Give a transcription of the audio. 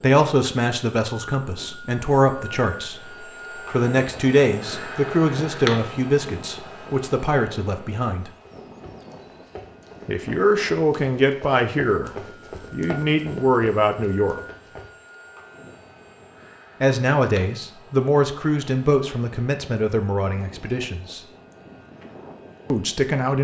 They also smashed the vessel's compass and tore up the charts. For the next 2 days, the crew existed on a few biscuits, which the pirates had left behind. If your show can get by here, you needn't worry about New York. As nowadays, the Moors cruised in boats from the commencement of their marauding expeditions. Sticking out